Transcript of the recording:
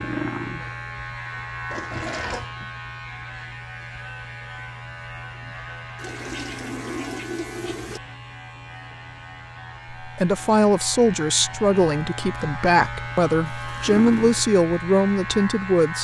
and a file of soldiers struggling to keep them back. Whether Jim and Lucille would roam the tinted woods